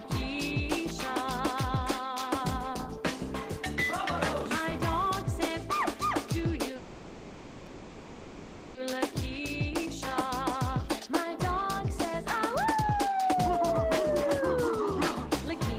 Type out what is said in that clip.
(no speech)